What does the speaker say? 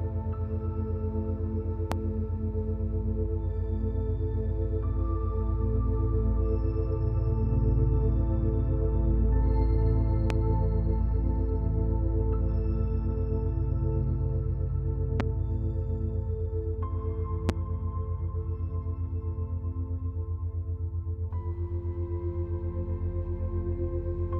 (no speech)